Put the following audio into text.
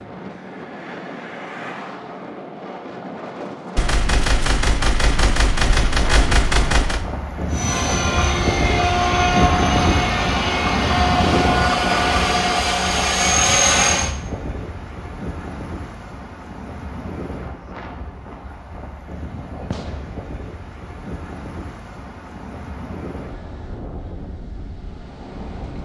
(no speech)